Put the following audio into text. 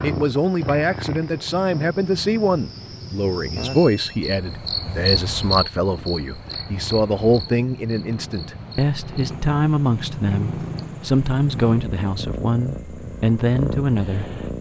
It was only by accident that Syme happened to see one." Lowering his voice, he added, "There's a smart fellow for you. He saw the whole thing in an instant." "Passed his time amongst them, sometimes going to the house of one, and then to another,